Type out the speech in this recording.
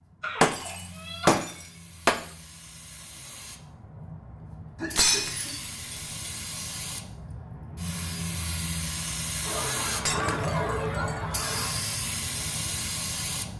(no speech)